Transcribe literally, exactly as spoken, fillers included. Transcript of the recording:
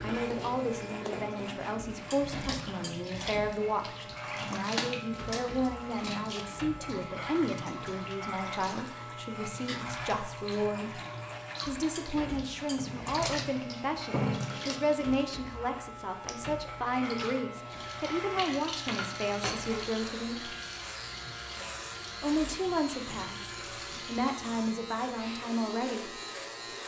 I know that all this is in revenge for Elsie's forced testimony in the affair of the watch, and I gave you fair warning then that I would see to it that any attempt to abuse my child should receive its just reward. His disappointment shrinks from all open confession. His resignation collects itself by such fine degrees that even my watchfulness fails to see the growth of it. Only two months had passed, and that time is a bygone time already.